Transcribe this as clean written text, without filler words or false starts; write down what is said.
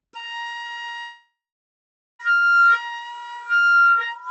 (no speech)